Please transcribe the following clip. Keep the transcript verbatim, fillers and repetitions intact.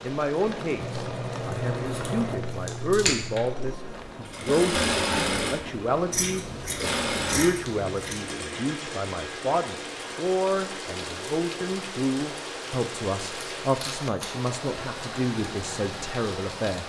In my own case, I have imputed my early baldness to growth, intellectuality, and spirituality produced by my father's core and devotion to... Help to us. After tonight, she must not have to do with this so terrible affair.